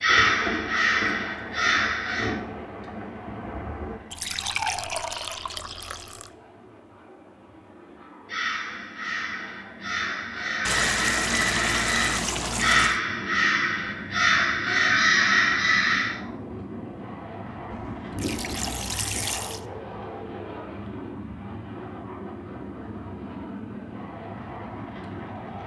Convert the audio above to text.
(no speech)